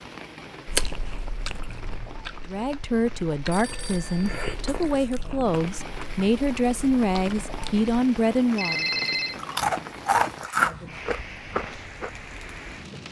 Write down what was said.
Dragged her to a dark prison, took away her clothes, made her dress in rags, feed on bread and water.